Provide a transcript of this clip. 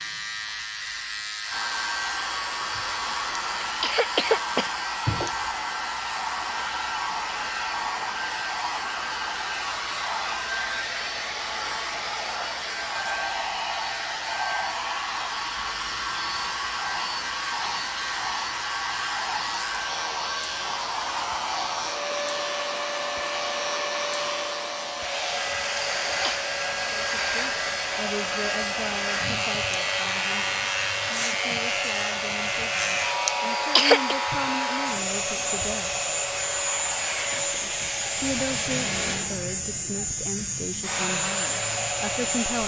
That is the exile disciples found Jesus, who was flogged and imprisoned, after earning their prominent name they put to death. Theodosius III dismissed Anastasius on high, after compelling